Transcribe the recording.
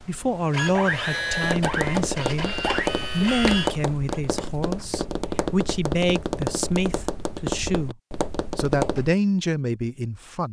Before our Lord had time to answer him, a man came with his horse, which he begged the smith to shoe, so that the danger may be in front